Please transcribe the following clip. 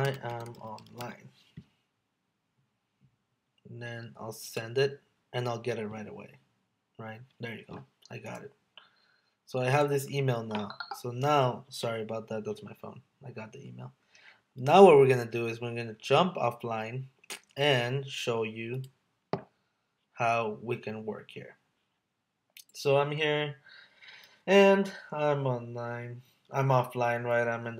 I am online. And then I'll send it and I'll get it right away. Right? There you go. I got it. So I have this email now. So now, sorry about that, that's my phone. I got the email. Now what we're going to do is we're going to jump offline and show you how we can work here. So I'm here and I'm online. I'm offline, right? I'm in